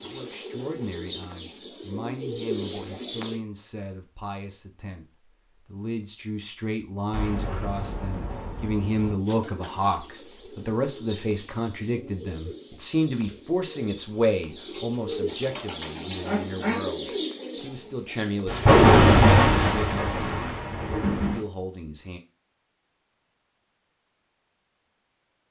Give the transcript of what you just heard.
were extraordinary eyes, reminding him of what historians said of Pius X. The lids drew straight lines across them, giving him the look of a hawk, but the rest of the face contradicted them. It seemed to be forcing its way, almost objectively, into the inner world. He was still tremulous, still holding his hand.